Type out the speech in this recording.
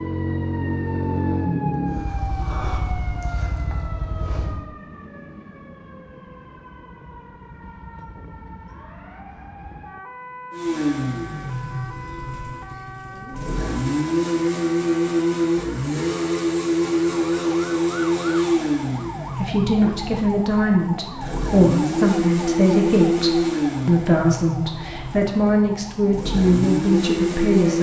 If you do not give him the diamond, or something to that effect, 1,000, that my next word to you will be to prepare yourself